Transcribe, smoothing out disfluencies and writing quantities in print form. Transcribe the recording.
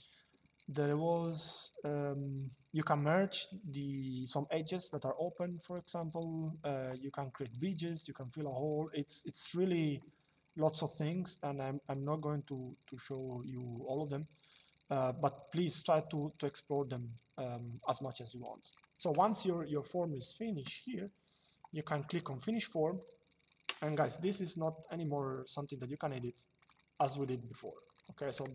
There was you can merge some edges that are open, for example. You can create bridges, you can fill a hole. It's really lots of things, and I'm not going to show you all of them, but please try to explore them as much as you want. So once your form is finished here, you can click on Finish Form, and guys, this is not anymore something that you can edit as we did before. Okay, so